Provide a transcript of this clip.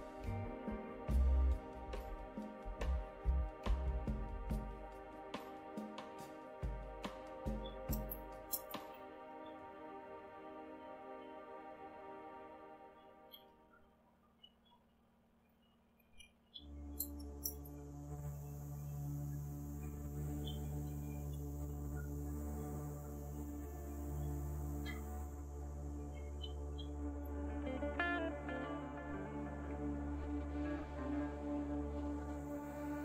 (no speech)